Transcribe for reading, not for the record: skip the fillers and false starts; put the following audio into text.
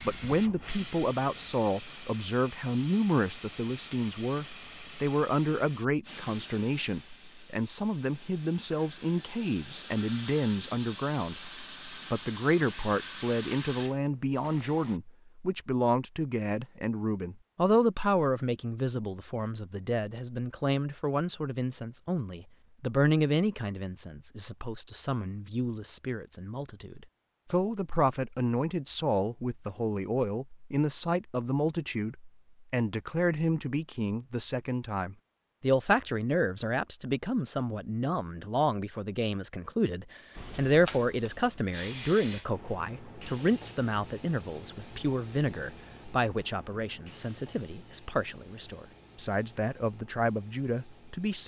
But when the people about Saul observed how numerous the Philistines were, they were under a great consternation, and some of them hid themselves in caves and in dens underground. But the greater part fled into the land beyond Jordan, which belonged to Gad and Reuben. Although the power of making visible the forms of the dead has been claimed for one sort of incense only, the burning of any kind of incense is supposed to summon viewless spirits in multitude. So the prophet anointed Saul with the holy oil in the sight of the multitude, and declared him to be king the second time. The olfactory nerves are apt to become somewhat numbed long before the game is concluded, and therefore it is customary, during the kokwai, to rinse the mouth at intervals with pure vinegar, by which operation sensitivity is partially restored. Besides that of the tribe of Judah, to be